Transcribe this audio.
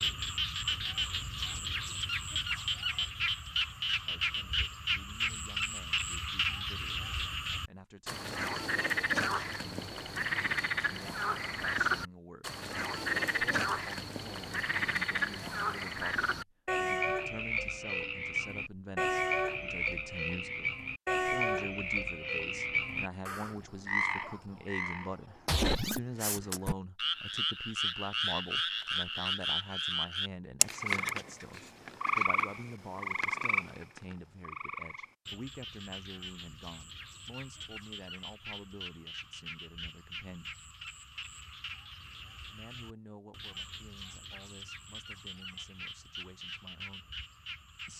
And after taking a word, determined to sell it and to set up in Venice, which I did 10 years ago. Porringer would do for the base, and I had one which was used for cooking eggs and butter. As soon as I was alone, I took the piece of black marble, and I found that I had to my hand an excellent whetstone, for by rubbing the bar with the stone I obtained a very good edge. A week after Mazarin had gone, Lawrence told me that in all probability I should soon get another companion. A man who would know what were my feelings at all this must have been in a similar situation to my own.